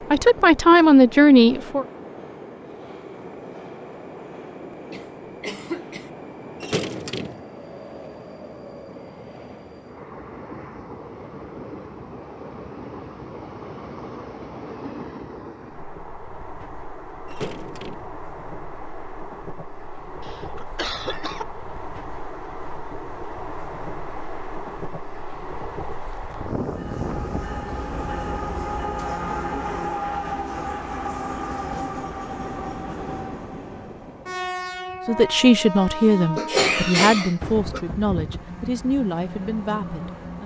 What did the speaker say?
I took my time on the journey for... so that she should not hear them, but he had been forced to acknowledge that his new life had been vapid,